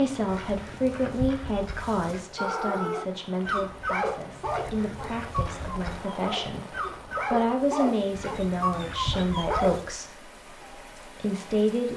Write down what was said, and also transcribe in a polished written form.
myself had frequently had cause to study such mental process in the practice of my profession, but I was amazed at the knowledge shown by Oakes. In stated